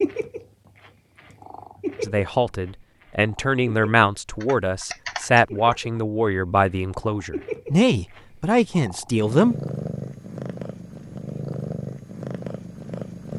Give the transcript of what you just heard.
They halted, and turning their mounts toward us, sat watching the warrior by the enclosure. Nay, but I can't steal them.